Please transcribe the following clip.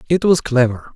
It was clever.